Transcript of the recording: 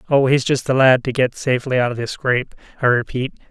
Oh, he's just the lad to get safely out of this scrape. I repeat,